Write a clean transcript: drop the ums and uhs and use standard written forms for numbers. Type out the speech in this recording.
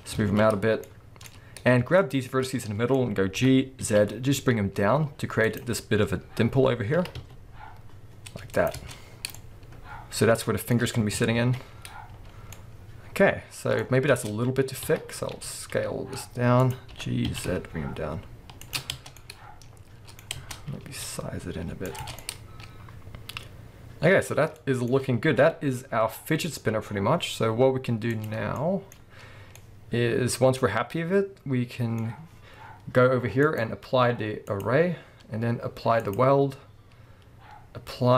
Let's move him out a bit. And grab these vertices in the middle and go G, Z, just bring them down to create this bit of a dimple over here. Like that. So that's where the finger's going to be sitting in. Okay, so maybe that's a little bit too thick, so I'll scale this down. G, Z, bring them down. Maybe size it in a bit. Okay, so that is looking good. That is our fidget spinner pretty much. So what we can do now is once we're happy with it, we can go over here and apply the array and then apply the weld, apply